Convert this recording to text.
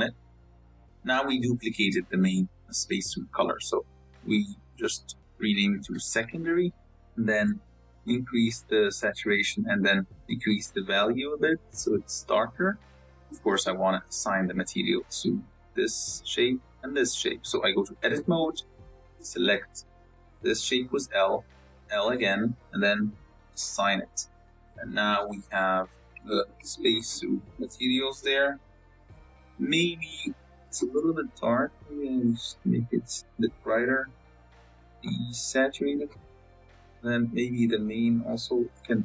it. Now we duplicated the main spacesuit color, so we just rename it to secondary, and then increase the saturation and then decrease the value a bit so it's darker. Of course, I want to assign the material to this shape and this shape. So I go to edit mode, select this shape was L again, and then assign it. And now we have the spacesuit materials there. Maybe it's a little bit dark. Maybe just make it a bit brighter. Desaturated. Then maybe the main also can